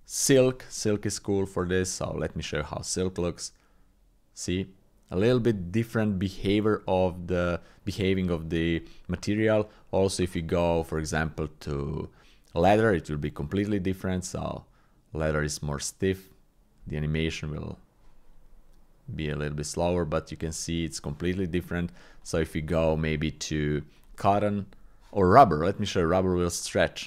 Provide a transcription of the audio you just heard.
Silk is cool for this, so let me show you how Silk looks. See, a little bit different behaving of the material. Also, if you go, for example, to leather, it will be completely different. So leather is more stiff, the animation will be a little bit slower, but you can see it's completely different. So if you go maybe to cotton or rubber, let me show you, rubber will stretch.